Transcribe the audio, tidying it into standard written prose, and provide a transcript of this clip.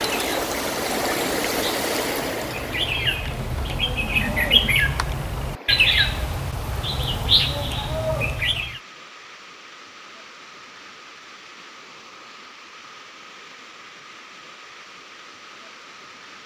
(no speech)